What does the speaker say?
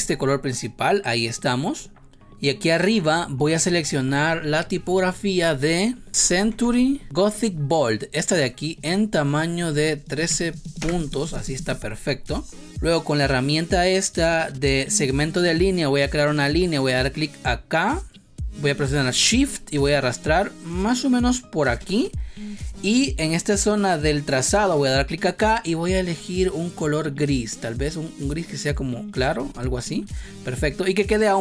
este color principal, ahí estamos. Y aquí arriba voy a seleccionar la tipografía de Century Gothic Bold. Esta de aquí en tamaño de 13 puntos, así está perfecto. Luego con la herramienta esta de segmento de línea voy a crear una línea, voy a dar clic acá. Voy a presionar Shift y voy a arrastrar más o menos por aquí. Y en esta zona del trazado voy a dar clic acá y voy a elegir un color gris. Tal vez un gris que sea como claro, algo así. Perfecto. Y que quede aún